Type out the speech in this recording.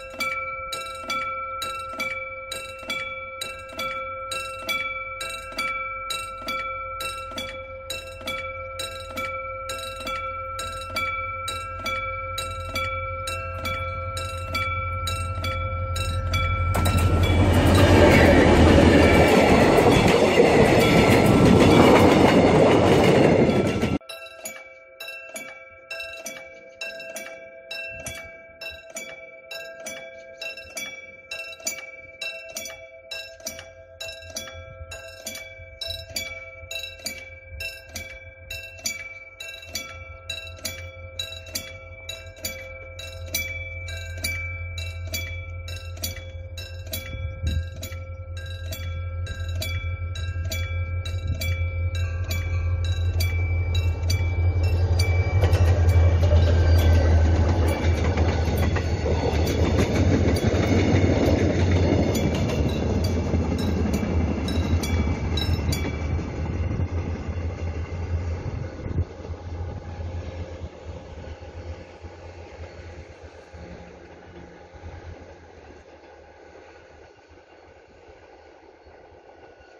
(no speech)